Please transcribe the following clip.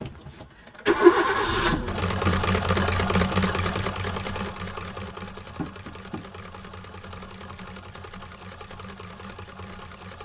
(no speech)